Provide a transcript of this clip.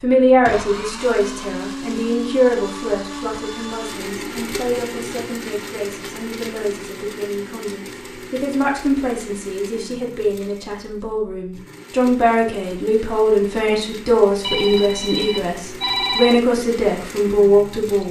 Familiarity destroyed terror, and the incurable flirt blotted her muslins and played off her second-rate graces under the noses of the grinning convent. With his marked complacency, as if she had been in a Chatham ballroom, strong barricade, loopholed and furnished with doors for ingress and egress, ran across the deck from bulwark to bulwark.